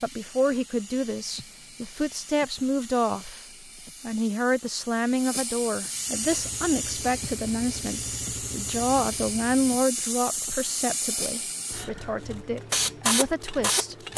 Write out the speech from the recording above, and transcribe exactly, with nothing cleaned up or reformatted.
But before he could do this, the footsteps moved off, and he heard the slamming of a door. At this unexpected announcement, the jaw of the landlord dropped perceptibly, retorted Dick, and with a twist,